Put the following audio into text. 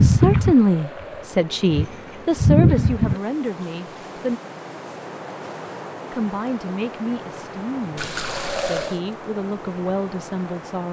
"Certainly," said she, "the service you have rendered me, the combine to make me esteem you," said he, with a look of well dissembled sorrow.